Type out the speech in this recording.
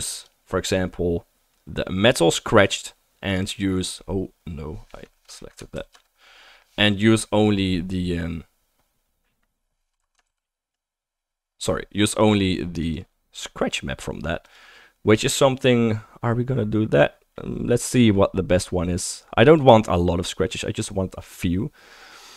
use, for example, the metal scratched and use, oh no, I selected that, and use only the, use only the scratch map from that, which is something, are we gonna do that? Let's see what the best one is. I don't want a lot of scratches, I just want a few.